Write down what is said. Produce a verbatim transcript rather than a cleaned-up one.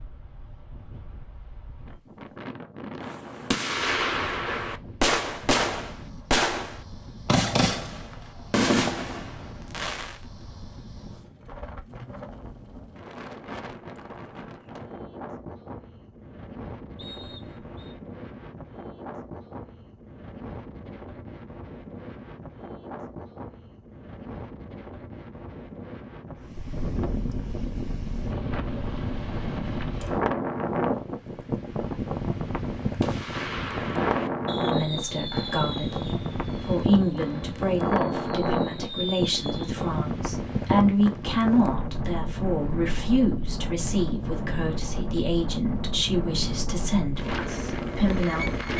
The minister guardedly, for England to break off diplomatic relations with France, and we cannot, therefore, refuse to receive with courtesy the agent she wishes to send for us. Pimpernel